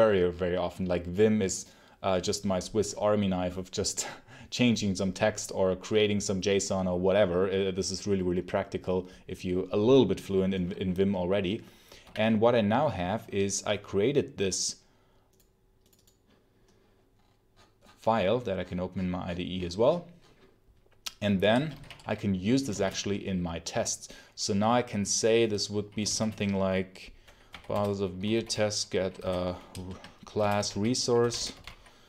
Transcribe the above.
very often. Like Vim is just my Swiss Army knife of just changing some text or creating some JSON or whatever. This is really practical if you're a little bit fluent in Vim already. And what I now have is I created this file that I can open in my IDE as well. And then I can use this actually in my tests. So now I can say this would be something like bottles of beer test get a class resource